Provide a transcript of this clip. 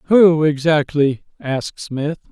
"Who, exactly?" asked Smith.